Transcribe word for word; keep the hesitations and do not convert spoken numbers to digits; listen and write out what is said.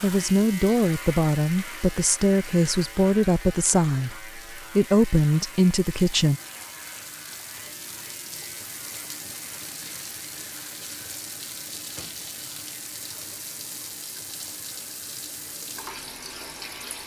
There was no door at the bottom, but the staircase was boarded up at the side. It opened into the kitchen.